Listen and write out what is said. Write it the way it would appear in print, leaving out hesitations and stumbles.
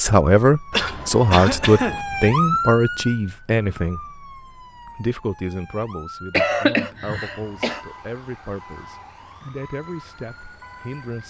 however, so hard to attain or achieve anything. Difficulties and troubles with the end are opposed to every purpose, and at every step, hindrance